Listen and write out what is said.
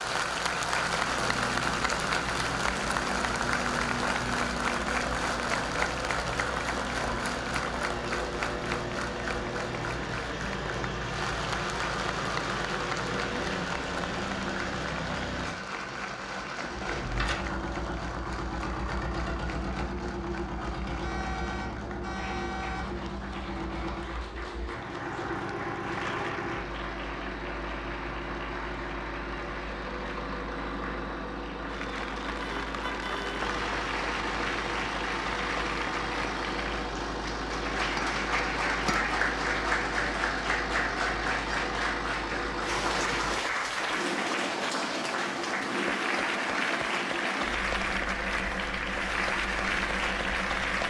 (no speech)